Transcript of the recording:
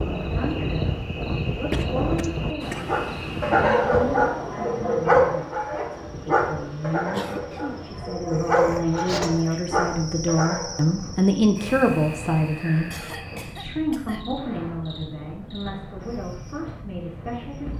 The door and the incurable side of him shrank from opening the leather bag unless the widow first made a special request.